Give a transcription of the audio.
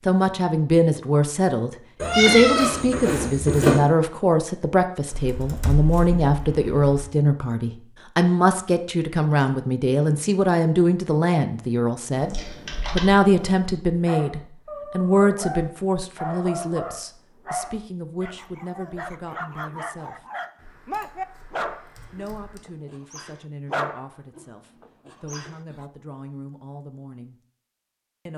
Though much having been, as it were, settled, he was able to speak of his visit as a matter of course at the breakfast table on the morning after the Earl's dinner party. "I must get you to come round with me, Dale, and see what I am doing to the land," the Earl said. But now the attempt had been made, and words had been forced from Lily's lips, the speaking of which would never be forgotten by herself. No opportunity for such an interview offered itself, though he hung about the drawing room all the morning.